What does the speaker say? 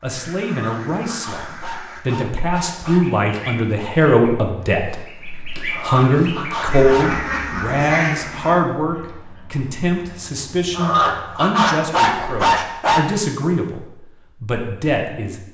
a slave in a rice swamp, than to pass through life under the harrow of debt. Hunger, cold, rags, hard work, contempt, suspicion, unjust reproach are disagreeable, but debt is